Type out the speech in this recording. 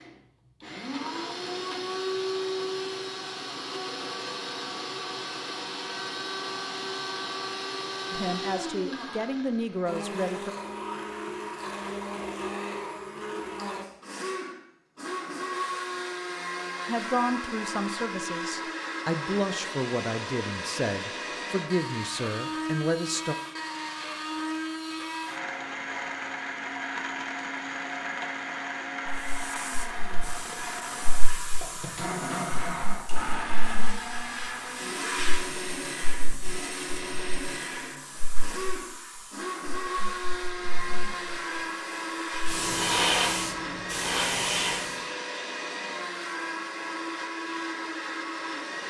Him as to getting the Negroes ready for have gone through some services. I blush for what I did and said. Forgive me, sir, and let us start.